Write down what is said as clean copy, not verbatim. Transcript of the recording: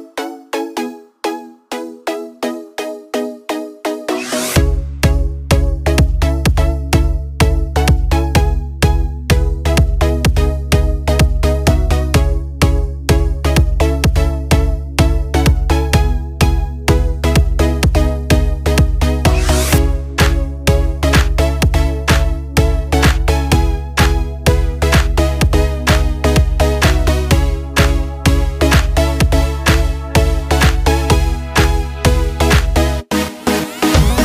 (no speech)